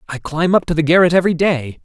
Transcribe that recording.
I climb up to the garret every day.